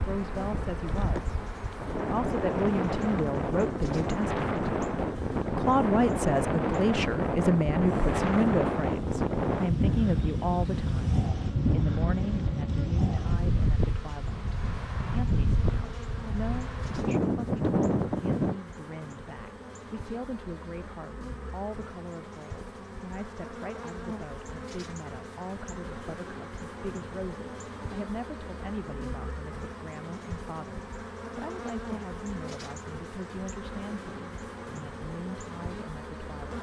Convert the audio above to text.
Rosewell says he was. Also that William Tyndale wrote the New Testament. Claude White says a glacier is a man who puts in window frames. I am thinking of you all the time, in the morning, and at the noontide, and at the twilight. Anthony smiled. No, sure must be told. Anthony grinned back. We sailed into a great harbor, all the color of gold. When I stepped right out of the boat in a big meadow, all covered with buttercups as big as roses. I have never told anybody about them except Grandma and Father. But I would like to have you know about them because you understand them. And at the noontide and at the twilight.